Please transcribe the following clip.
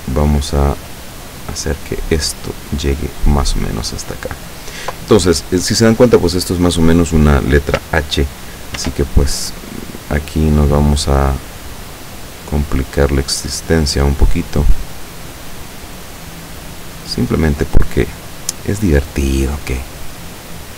vamos a hacer que esto llegue más o menos hasta acá. Entonces, si se dan cuenta, pues esto es más o menos una letra H, así que pues aquí nos vamos a complicar la existencia un poquito, simplemente porque es divertido que